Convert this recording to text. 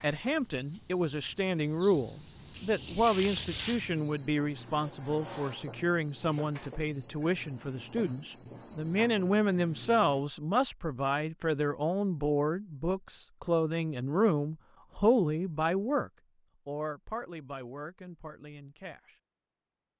At Hampton, it was a standing rule that while the institution would be responsible for securing someone to pay the tuition for the students, the men and women themselves must provide for their own board, books, clothing, and room wholly by work, or partly by work and partly in cash.